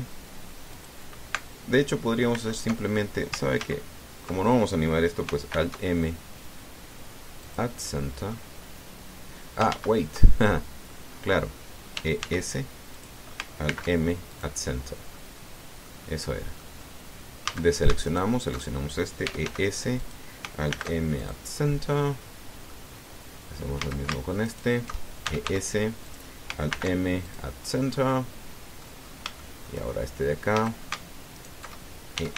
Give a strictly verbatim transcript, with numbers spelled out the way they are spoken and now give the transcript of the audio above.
De hecho podríamos hacer simplemente, ¿sabe qué? Como no vamos a animar esto, pues Alt M, Add Center. Ah, wait. Claro. E S, Alt M, Add Center. Eso era. Deseleccionamos, seleccionamos este, E S, Alt M, Add Center. Hacemos lo mismo con este, E S, Alt M, Add Center. Y ahora este de acá, E